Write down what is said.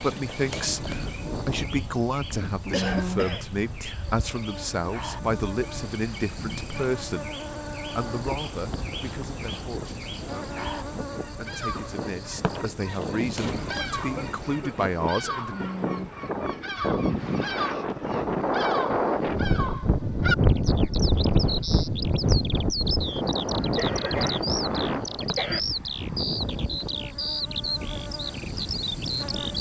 but methinks I should be glad to have this confirmed to me, as from themselves, by the lips of an indifferent person; and the rather, because of their fortunate family, and take it amiss, as they have reason, to be included by ours in the